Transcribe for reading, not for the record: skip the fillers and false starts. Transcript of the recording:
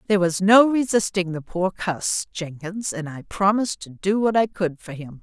There was no resisting the poor cuss, Jenkins, and I promised to do what I could for him.